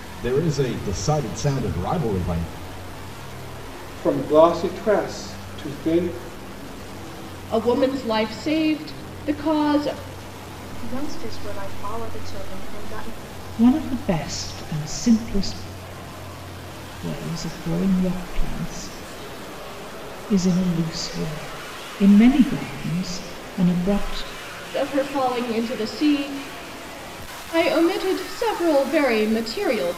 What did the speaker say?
There is a decided sound of rivalry by from glossy tress to thin. A woman's life saved, the cause. Youngsters were like all other children from Dutton. One of the best and simplest ways of growing rock plants is in a loose way. In many gardens, an abrupt of her falling into the sea. I omitted several very material